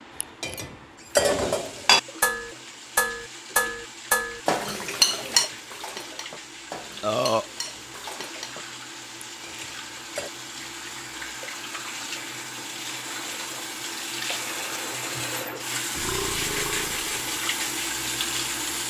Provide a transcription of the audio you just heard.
(no speech)